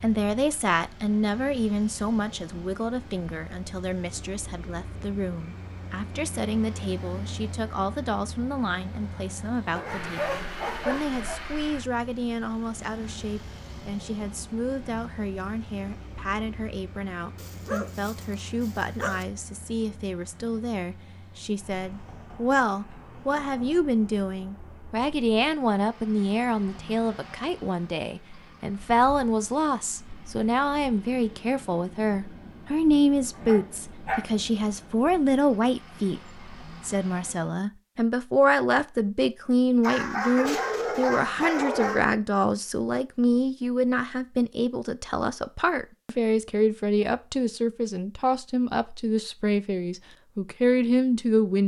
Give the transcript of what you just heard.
And there they sat, and never even so much as wiggled a finger until their mistress had left the room. After setting the table, she took all the dolls from the line and placed them about the table. When they had squeezed Raggedy Ann almost out of shape, and she had smoothed out her yarn hair and patted her apron out, and felt her shoe button eyes to see if they were still there, she said, "Well, what have you been doing?" "Raggedy Ann went up in the air on the tail of a kite one day, and fell and was lost, so now I am very careful with her." "Her name is Boots, because she has 4 little white feet," said Marcella. "And before I left the big clean white room, there were hundreds of rag dolls, so like me, you would not have been able to tell us apart." The fairies carried Freddie up to the surface and tossed him up to the spray fairies, who carried him to the window.